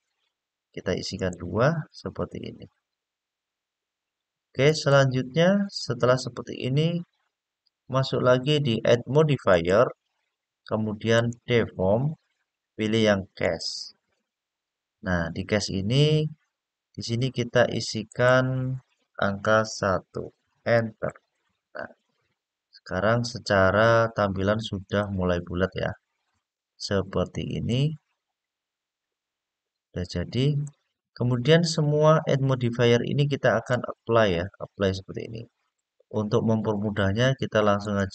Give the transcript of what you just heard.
Kita isikan 2 seperti ini. Oke, selanjutnya setelah seperti ini, masuk lagi di Add Modifier, kemudian Deform, pilih yang Cast. Nah, di Cast ini, di sini kita isikan angka 1, Enter. Nah, sekarang secara tampilan sudah mulai bulat ya. Seperti ini. Sudah jadi. Kemudian semua Add Modifier ini kita akan apply ya. Apply seperti ini. Untuk mempermudahnya kita langsung aja